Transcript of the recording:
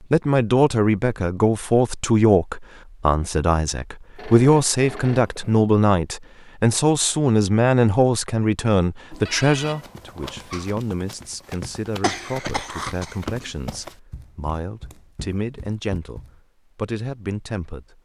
"Let my daughter Rebekah go forth to York," answered Isaac, "with your safe conduct, noble knight, and so soon as man and horse can return, the treasure which physiognomists consider as proper to fair complexions, mild, timid, and gentle, but it had been tempered